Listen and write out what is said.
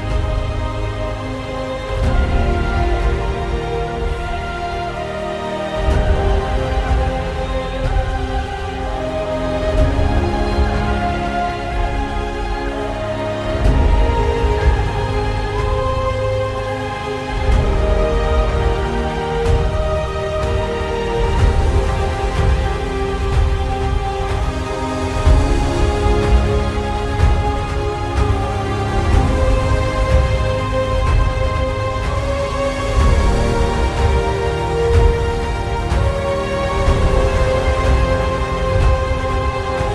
(no speech)